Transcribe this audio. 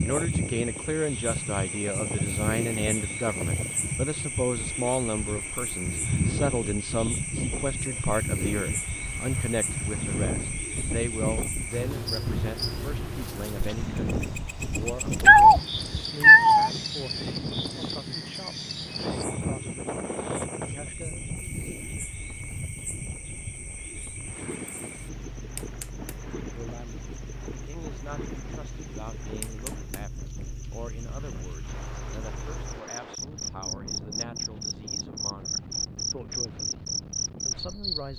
In order to gain a clear and just idea of the design and end of government, let us suppose a small number of persons settled in some sequestered part of the earth, unconnected with the rest. They will then represent the first peopling of any country, or of the king is not to be trusted without being looked after, or in other words, that a thirst for absolute power is the natural disease of monarchy. Thought joyfully, and suddenly rising